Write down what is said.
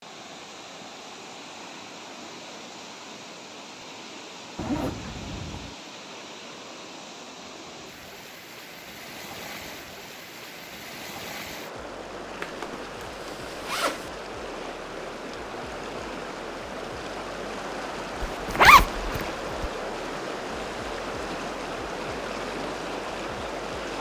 (no speech)